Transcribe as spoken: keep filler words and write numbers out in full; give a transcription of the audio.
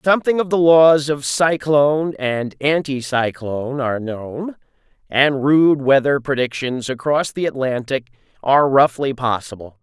Something of the laws of cyclone and anticyclone are known, and rude weather predictions across the Atlantic are roughly possible.